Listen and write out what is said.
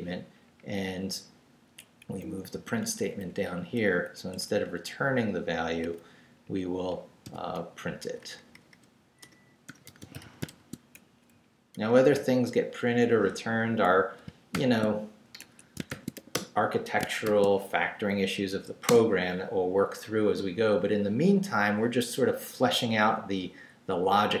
and we move the print statement down here. So instead of returning the value, we will print it. Now whether things get printed or returned are, architectural factoring issues of the program that we'll work through as we go. But in the meantime, we're just sort of fleshing out the logic